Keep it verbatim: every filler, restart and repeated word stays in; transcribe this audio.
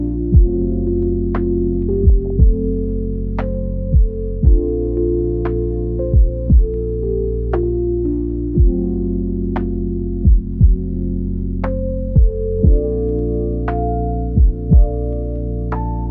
(no speech)